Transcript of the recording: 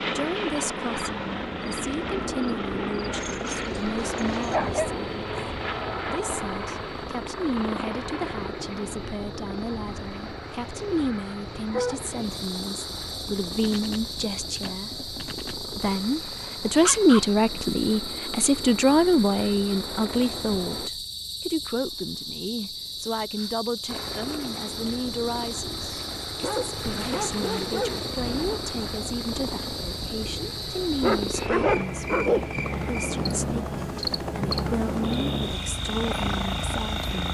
During this crossing, the sea continually launched us with the most marvelous sights. This said, Captain Nemo headed to the hatch and disappeared down the ladder. Captain Nemo finished his sentence with a vehement gesture. Then, addressing me directly, as if to drive away an ugly thought, "Could you quote them to me, so I can double-check them as the need arises?" Is this perhaps language or plane will take us even to that location? Captain Nemo's statements were most transfigured, and it filled me with extraordinary excitement.